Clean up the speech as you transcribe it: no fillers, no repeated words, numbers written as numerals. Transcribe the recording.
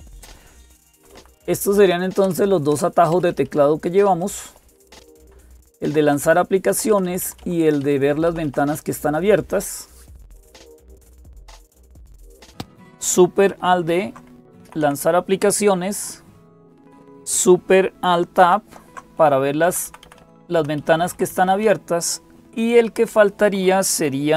Estos serían entonces los dos atajos de teclado que llevamos. El de lanzar aplicaciones y el de ver las ventanas que están abiertas. Super Alt D, lanzar aplicaciones. Super Alt Tab para ver las ventanas que están abiertas. Y el que faltaría sería